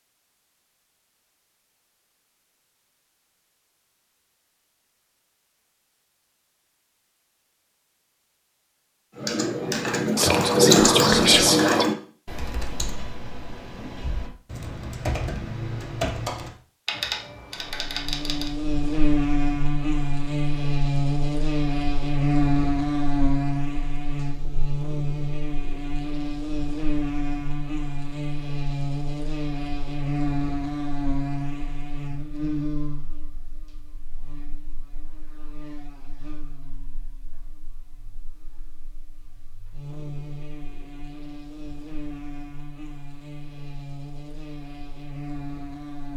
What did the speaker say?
(no speech)